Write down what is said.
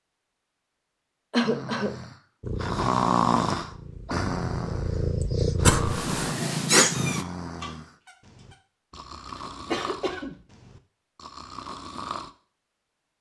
(no speech)